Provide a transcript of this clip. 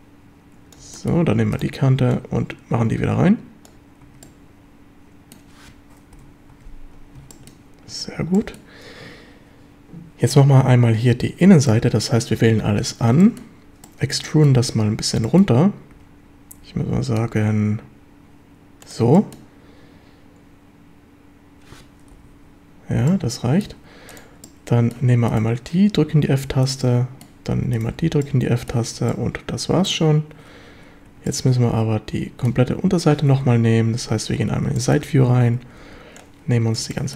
So, dann nehmen wir die Kante und machen die wieder rein. Sehr gut. Jetzt machen wir einmal hier die Innenseite, das heißt, wir wählen alles an, extruden das mal ein bisschen runter. Ich muss mal sagen, so. Ja, das reicht. Dann nehmen wir einmal die, drücken die F-Taste, dann nehmen wir die, drücken die F-Taste und das war's schon. Jetzt müssen wir aber die komplette Unterseite nochmal nehmen, das heißt, wir gehen einmal in Side View rein, nehmen uns die ganze